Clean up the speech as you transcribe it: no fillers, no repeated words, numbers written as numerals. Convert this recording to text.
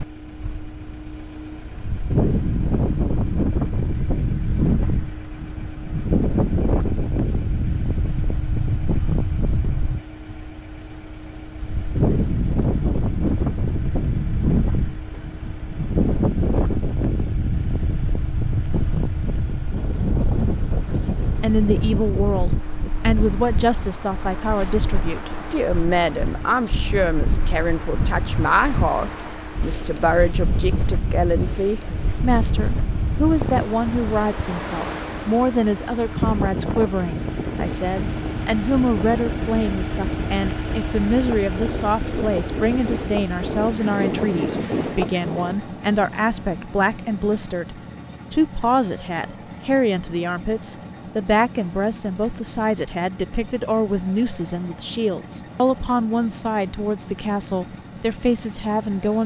And in the evil world, and with what justice doth thy power distribute? Dear madam, I'm sure Miss Tarrant will touch my heart, Mr. Burrage objected gallantly. Master, who is that one who rides himself more than his other comrades quivering? I said, and whom a redder flame is sucking. And if the misery of this soft place bring in disdain ourselves and our entreaties, began one, and our aspect black and blistered. 2 paws it had, hairy unto the armpits, the back and breast and both the sides it had, depicted o'er with nooses and with shields. All upon one side towards the castle, their faces have and go